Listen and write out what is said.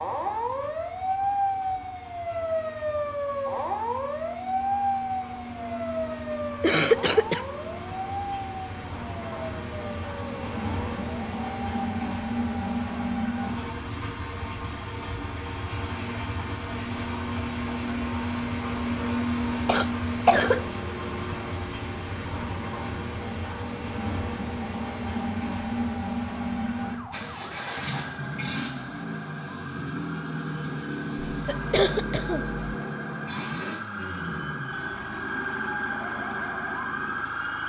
(no speech)